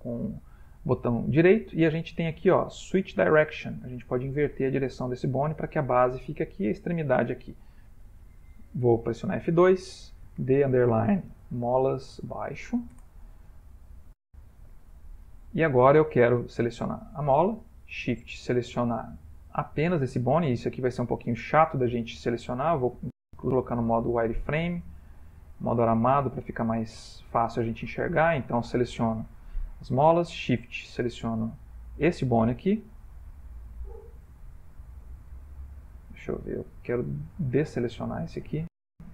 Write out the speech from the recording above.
o botão direito e a gente tem aqui, ó, Switch Direction. A gente pode inverter a direção desse bone para que a base fique aqui, a extremidade aqui. Vou pressionar F2, D underline, molas baixo. E agora eu quero selecionar a mola, Shift, selecionar apenas esse bone. Isso aqui vai ser um pouquinho chato da gente selecionar. Eu vou colocar no modo wireframe, modo aramado, para ficar mais fácil a gente enxergar. Então seleciono as molas, Shift, seleciono esse bone aqui. Deixa eu ver, eu quero desselecionar esse aqui.